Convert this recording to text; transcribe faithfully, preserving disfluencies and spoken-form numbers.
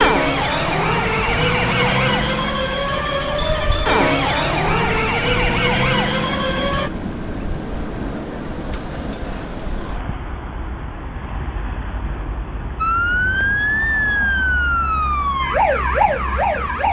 (no speech)